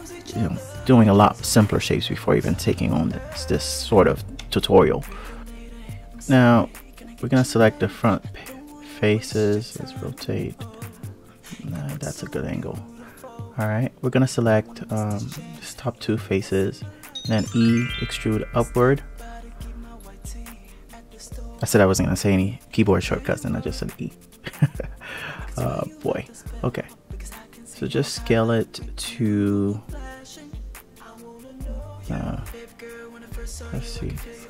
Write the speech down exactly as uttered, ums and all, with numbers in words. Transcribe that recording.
you know, doing a lot simpler shapes before even taking on this, this sort of tutorial. Now we're gonna select the front faces. Let's rotate. Nah, that's a good angle. All right, we're gonna select um, this top two faces, and then E, extrude upward. I said I wasn't gonna say any keyboard shortcuts, and I just said E. uh, boy. Okay. So just scale it to. Uh, let's see.